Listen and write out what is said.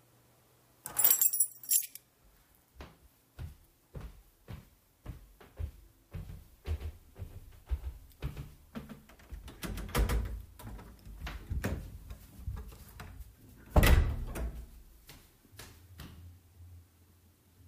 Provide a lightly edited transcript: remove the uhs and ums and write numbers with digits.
(no speech)